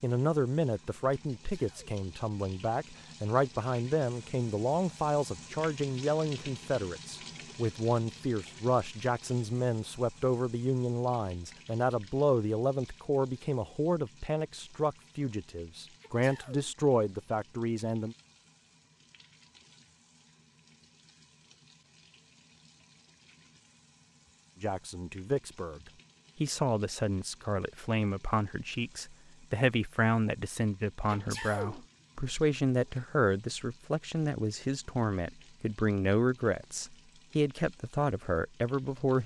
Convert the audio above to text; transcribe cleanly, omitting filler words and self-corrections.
In another minute, the frightened pickets came tumbling back, and right behind them came the long files of charging, yelling Confederates. With one fierce rush, Jackson's men swept over the Union lines, and at a blow the 11th Corps became a horde of panic-struck fugitives. Grant destroyed the factories and the Jackson to Vicksburg. He saw the sudden scarlet flame upon her cheeks, the heavy frown that descended upon her brow. Persuasion that to her this reflection that was his torment could bring no regrets. He had kept the thought of her ever before